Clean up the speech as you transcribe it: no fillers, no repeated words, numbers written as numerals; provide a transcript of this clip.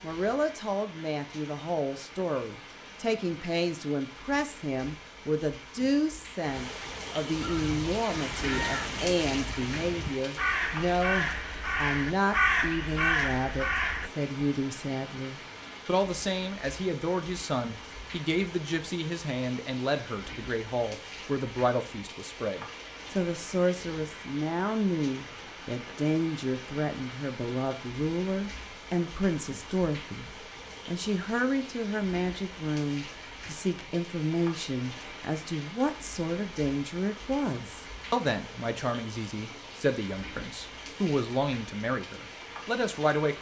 Marilla told Matthew the whole story, taking pains to impress him with a due sense of the enormity of Anne's behavior. "No, I'm not even a rabbit," said Ruby sadly. But all the same, as he adored his son, he gave the gypsy his hand and led her to the great hall where the bridal feast was spread. So the sorceress now knew that danger threatened her beloved ruler and Princess Dorothy, and she hurried to her magic room to seek information as to what sort of danger it was. "Well then, my charming Zizi," said the young prince, who was longing to marry her, "let us right away